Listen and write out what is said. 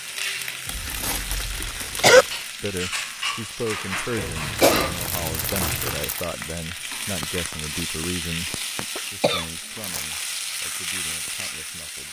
Bitter. She spoke in Persian. I don't know how offensive I thought then, not guessing a deeper reason. The strange thrumming, like the beating of countless muffled